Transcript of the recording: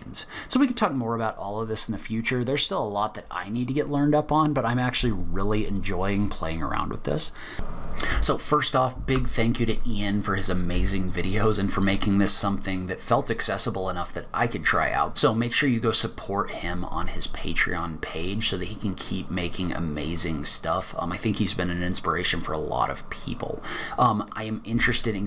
So we can talk more about all of this in the future. There's still a lot that I need to get learned up on, but I'm actually really enjoying playing around with this. So first off, big thank you to Ian for his amazing videos and for making this something that felt accessible enough that I could try out. So make sure you go support him on his Patreon page so that he can keep making amazing stuff. I think he's been an inspiration for a lot of people. I am interested in